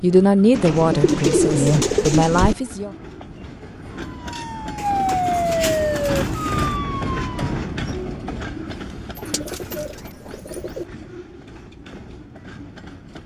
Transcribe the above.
You do not need the water, princess, but my life is yours.